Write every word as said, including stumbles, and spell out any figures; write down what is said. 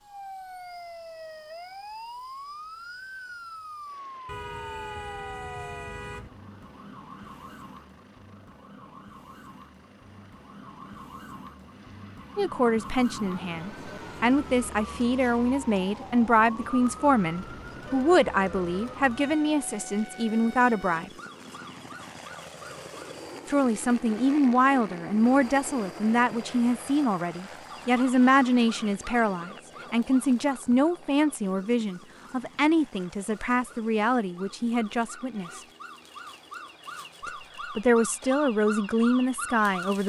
A quarter's pension in hand, and with this I feed Arowhena's maid and bribe the queen's foreman, who would, I believe, have given me assistance even without a bribe. Surely something even wilder and more desolate than that which he has seen already, yet his imagination is paralyzed, and can suggest no fancy or vision of anything to surpass the reality which he had just witnessed. But there was still a rosy gleam in the sky over the